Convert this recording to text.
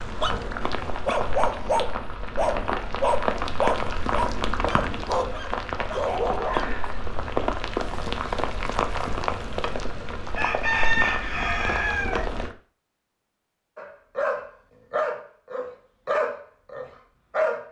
(no speech)